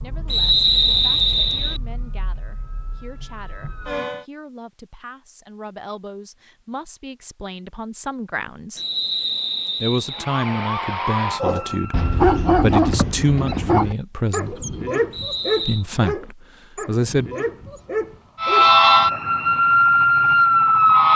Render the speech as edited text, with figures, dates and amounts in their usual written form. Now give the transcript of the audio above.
Nevertheless, the fact that here men gather, here chatter, here love to pass and rub elbows, must be explained upon some grounds. There was a time when I could bear solitude, but it is too much for me at present. In fact, as I said...